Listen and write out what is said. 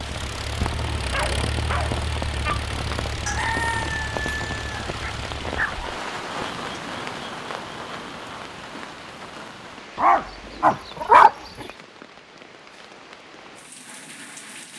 (no speech)